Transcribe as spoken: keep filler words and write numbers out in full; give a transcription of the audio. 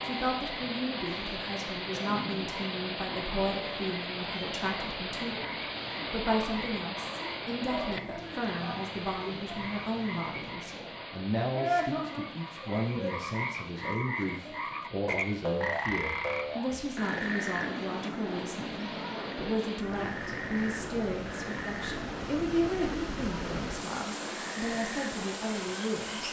She felt that her unity with her husband was not maintained by the poetic feeling that had attracted him to her, but by something else, indefinite but firm as the bond between her own body and soul. And knell speaks to each one in the sense of his own grief or of his own fear. This was not the result of logical reasoning, but was a direct and mysterious reflection. It would be a very good thing for Miss Robb. They are said to be utterly ruined,